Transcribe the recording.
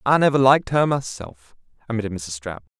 I never liked her myself, admitted Mrs. Strap.